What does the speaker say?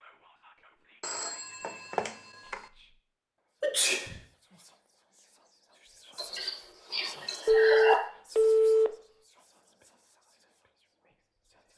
(no speech)